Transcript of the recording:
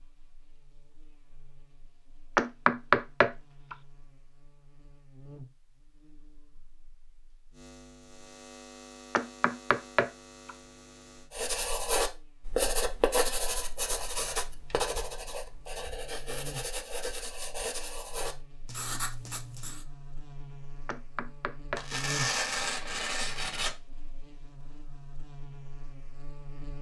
(no speech)